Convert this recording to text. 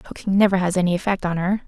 Hooking never has any effect on her.